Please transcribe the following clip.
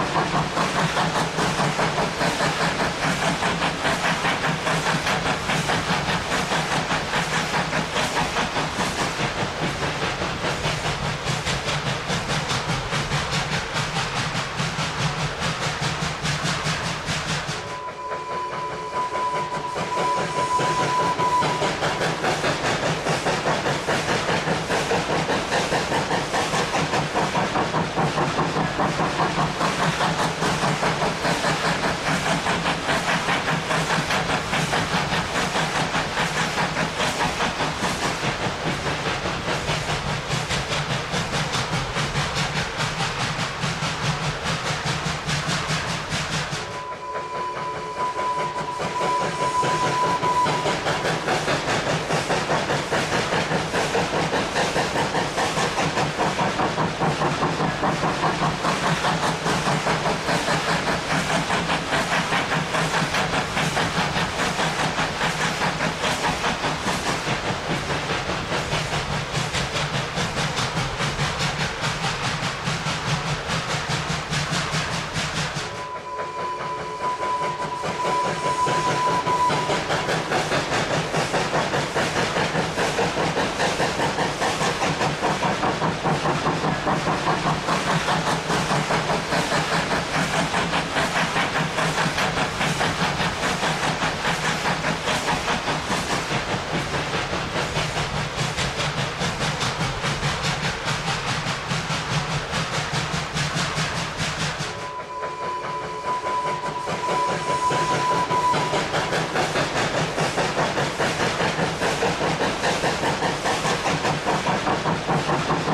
(no speech)